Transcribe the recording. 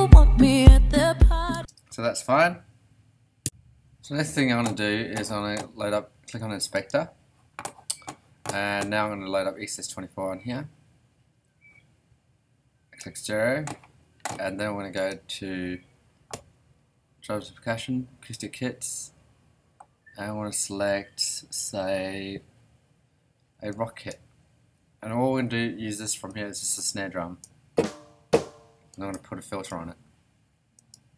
So that's fine. So the next thing I'm going to do is I'm going to click on Inspector, and now I'm going to load up ECS24 on here. Click 0, and then I'm going to go to Drivers of Percussion, Acoustic Kits, and I want to select, say, a rock kit. And all we're going to use this from here is just a snare drum. And I'm going to put a filter on it.